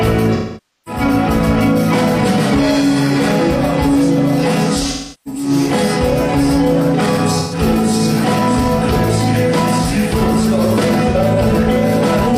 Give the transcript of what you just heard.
(no speech)